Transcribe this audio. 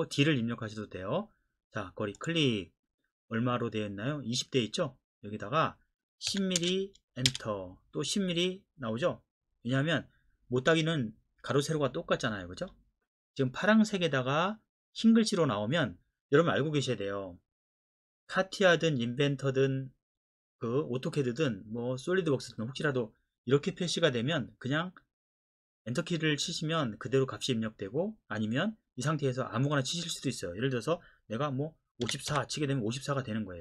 D를 입력하셔도 돼요. 자, 거리 클릭. 얼마로 되어 있나요? 20대 있죠? 여기다가 10mm 엔터. 또 10mm 나오죠? 왜냐하면 못따기는 가로 세로가 똑같잖아요. 그죠? 지금 파란색에다가 흰 글씨로 나오면 여러분 알고 계셔야 돼요. 카티아든 인벤터든 그 오토캐드든 뭐 솔리드웍스든 혹시라도 이렇게 표시가 되면 그냥 엔터키를 치시면 그대로 값이 입력되고, 아니면 이 상태에서 아무거나 치실 수도 있어요. 예를 들어서 내가 뭐 54 치게 되면 54가 되는 거예요.